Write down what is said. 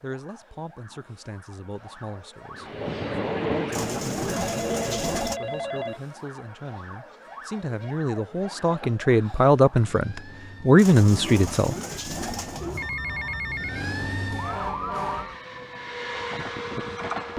There is less pomp and circumstances about the smaller stores. For household utensils and chinaware seem to have nearly the whole stock in trade piled up in front, or even in the street itself.